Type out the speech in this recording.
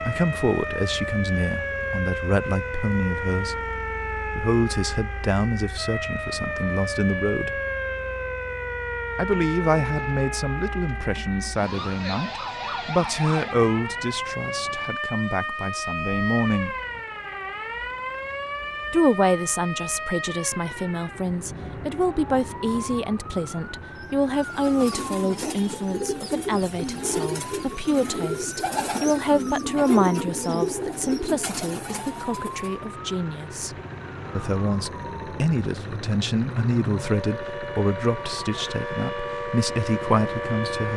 I come forward as she comes near, on that rat-like pony of hers, who holds his head down as if searching for something lost in the road. I believe I had made some little impression Saturday night, but her old distrust had come back by Sunday morning. Do away this unjust prejudice, my female friends. It will be both easy and pleasant. You will have only to follow the influence of an elevated soul, a pure taste. You will have but to remind yourselves that simplicity is the coquetry of genius. If there was any little attention, a needle threaded, or a dropped stitch taken up, Miss Etty quietly comes to her